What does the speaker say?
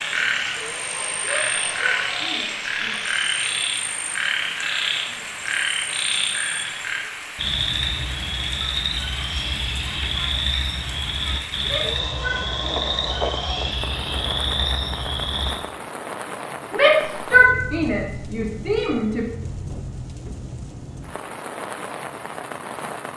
You seem to